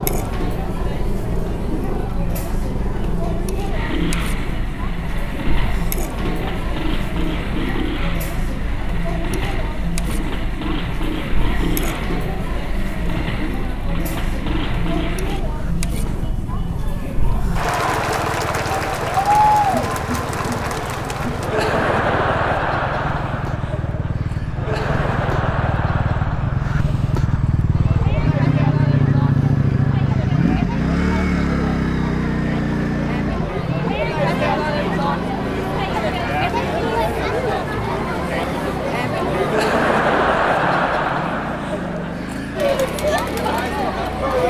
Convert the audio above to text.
(no speech)